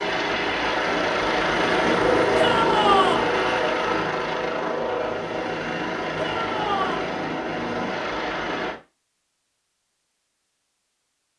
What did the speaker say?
(no speech)